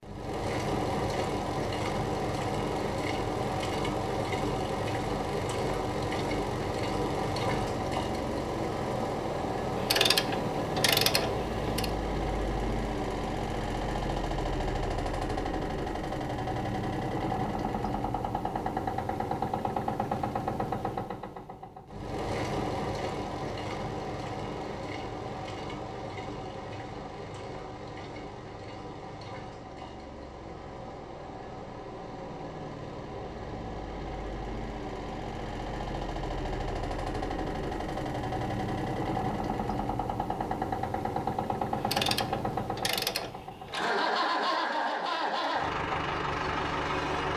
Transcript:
(no speech)